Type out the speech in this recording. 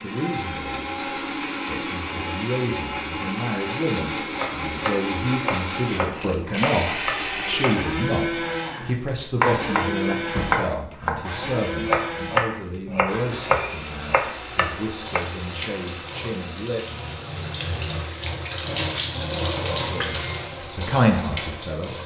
Raisins. But he had raisins with a married woman, and though he considered it broken off, she did not. He pressed the button of an electric car, and his servant, an elderly, morose-looking man, with whiskers and shaved chin and lip, a kind-hearted fellow,